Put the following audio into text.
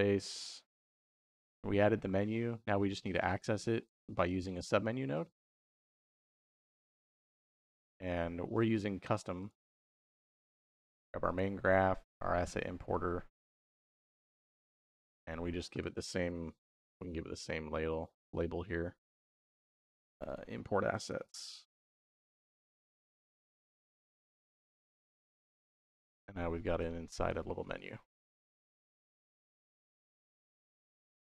space. We added the menu. Now we just need to access it by using a submenu node. And we're using custom. We have our main graph, our asset importer, and we just give it the same. We can give it the same label here. Import assets. And now we've got it inside a little menu.